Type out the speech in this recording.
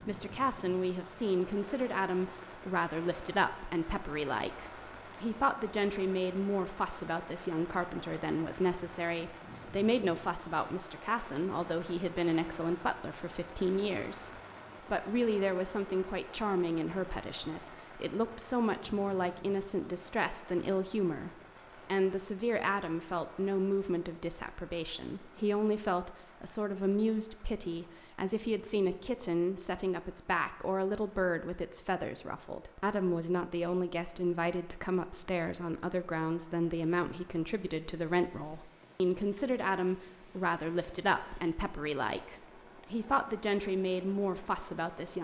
Mr. Casson, we have seen, considered Adam rather lifted up and peppery-like. He thought the gentry made more fuss about this young carpenter than was necessary. They made no fuss about Mr. Casson, although he had been an excellent butler for 15 years. But really there was something quite charming in her pettishness. It looked so much more like innocent distress than ill humor. And the severe Adam felt no movement of disapprobation. He only felt a sort of amused pity, as if he had seen a kitten setting up its back or a little bird with its feathers ruffled. Adam was not the only guest invited to come upstairs on other grounds than the amount he contributed to the rent roll. He considered Adam rather lifted up and peppery-like. He thought the gentry made more fuss about this young